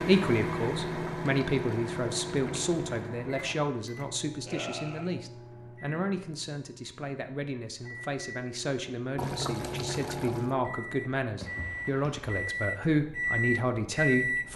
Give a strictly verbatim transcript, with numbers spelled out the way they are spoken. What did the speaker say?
Equally, of course, many people who throw spilled salt over their left shoulders are not superstitious in the least, and are only concerned to display that readiness in the face of any social emergency which is said to be the mark of good manners. Urological expert who, I need hardly tell you,